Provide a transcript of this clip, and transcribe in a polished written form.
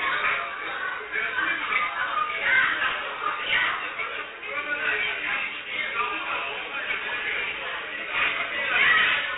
(no speech)